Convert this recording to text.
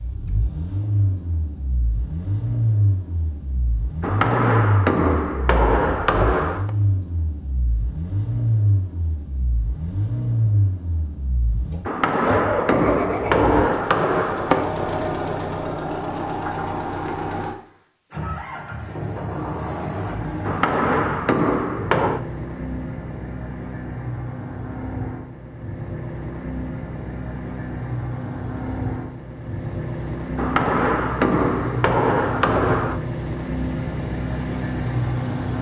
(no speech)